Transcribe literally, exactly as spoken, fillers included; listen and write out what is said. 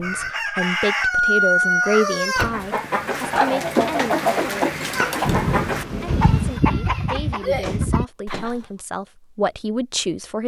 and baked potatoes and gravy and pie has to make anyone happy. And presently, Davy began softly telling himself what he would choose for his